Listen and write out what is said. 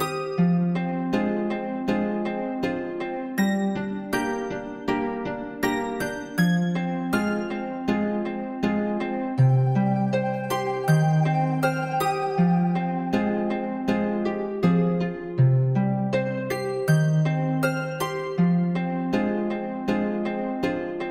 (no speech)